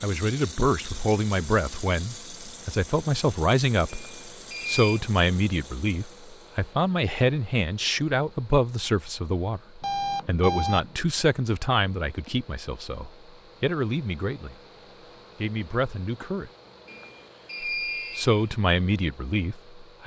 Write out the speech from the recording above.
I was ready to burst with holding my breath when, as I felt myself rising up, so, to my immediate relief, I found my head and hands shoot out above the surface of the water. And though it was not 2 seconds of time that I could keep myself so, yet it relieved me greatly, gave me breath and new courage. So, to my immediate relief,